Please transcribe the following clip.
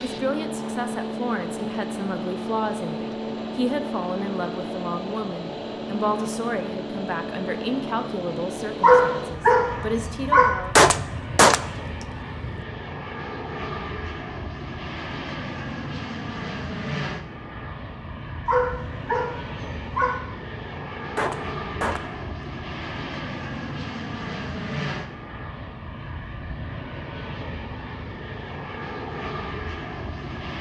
His brilliant success at Florence had some ugly flaws in it. He had fallen in love with the wrong woman, and Baldassare had come back under incalculable circumstances. But as Tito Garo...